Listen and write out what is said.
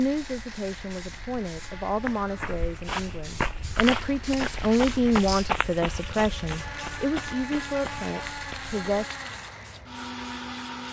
A new visitation was appointed of all the monasteries in England, and a pretence only being wanted for their suppression, it was easy for a prince possessed